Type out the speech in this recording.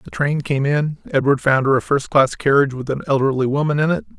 The train came in. Edward found her a first-class carriage with an elderly woman in it.